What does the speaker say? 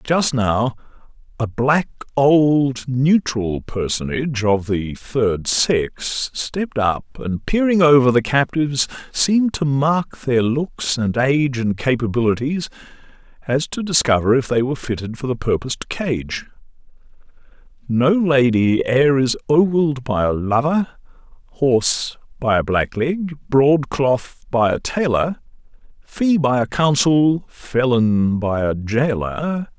Just now, a black, old, neutral personage of the third sex stepped up and, peering over the captives, seemed to mark their looks and age and capabilities as to discover if they were fitted for the purposed cage. No lady e'er is ogled by a lover, horse by a blackleg, broadcloth by a tailor, fee by a counsel, felon by a jailor,